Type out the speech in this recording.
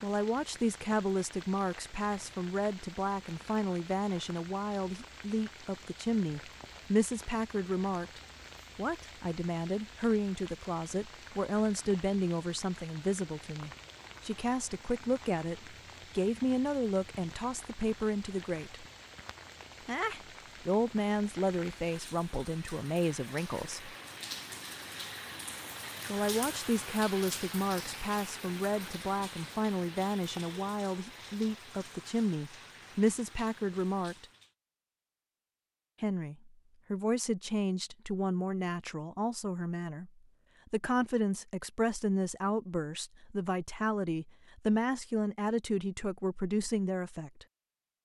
While I watched these cabalistic marks pass from red to black and finally vanish in a wild leap up the chimney, Mrs. Packard remarked, "What?" I demanded, hurrying to the closet, where Ellen stood bending over something invisible to me. She cast a quick look at it, gave me another look, and tossed the paper into the grate. "Ah!" The old man's leathery face rumpled into a maze of wrinkles. While I watched these cabalistic marks pass from red to black and finally vanish in a wild leap up the chimney, Mrs. Packard remarked, "Henry." Her voice had changed to one more natural, also her manner. The confidence expressed in this outburst, the vitality, the masculine attitude he took were producing their effect.